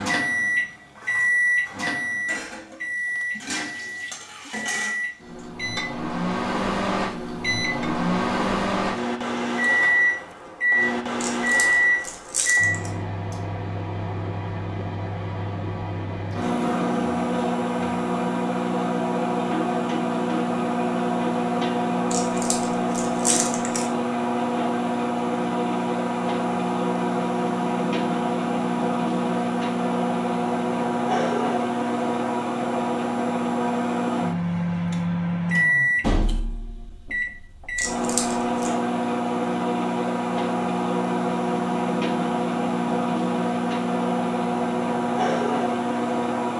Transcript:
(no speech)